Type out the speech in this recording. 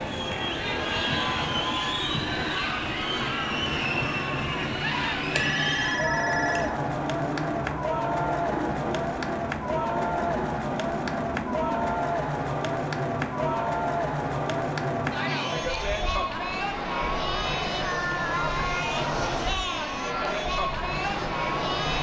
(no speech)